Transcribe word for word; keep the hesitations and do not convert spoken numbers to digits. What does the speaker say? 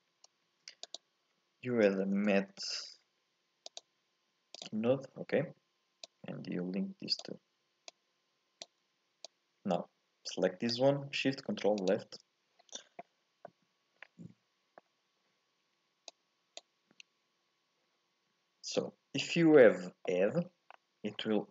U R L met node, okay, and you link these two. Now select this one, shift control left, so if you have add, it will